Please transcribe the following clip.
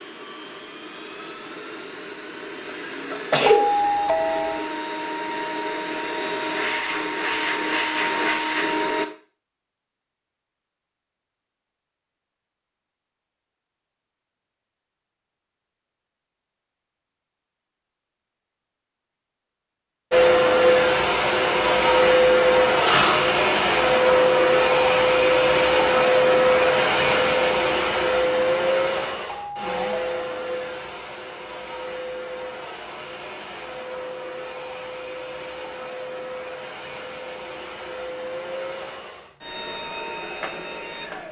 (no speech)